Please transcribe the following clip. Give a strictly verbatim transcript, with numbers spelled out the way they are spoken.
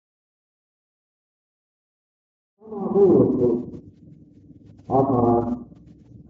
(no speech)